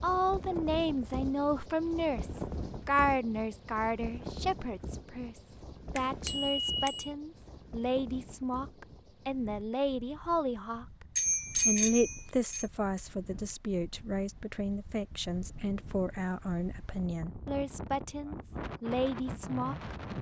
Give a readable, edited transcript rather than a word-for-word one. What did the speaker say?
All the names I know from nurse: Gardener's garter, shepherd's purse, Bachelor's buttons, lady's smock, And the lady hollyhock. And let this suffice for the dispute raised between the factions and for our own opinion. Bachelor's buttons, lady's smock,